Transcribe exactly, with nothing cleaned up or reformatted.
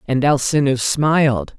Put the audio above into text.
And Alcinous smiled.